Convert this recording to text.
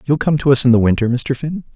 You'll come to us in the winter, Mr. Finn?